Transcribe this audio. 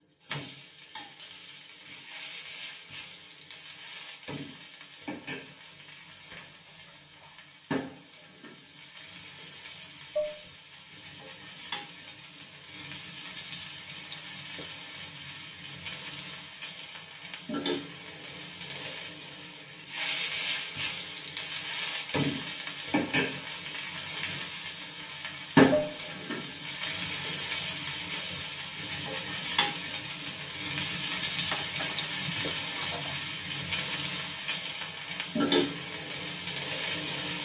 (no speech)